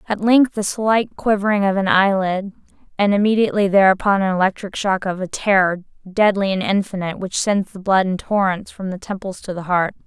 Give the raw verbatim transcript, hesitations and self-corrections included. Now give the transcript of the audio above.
At length the slight quivering of an eyelid, and immediately thereupon an electric shock of a terror, deadly and infinite, which sends the blood in torrents from the temples to the heart.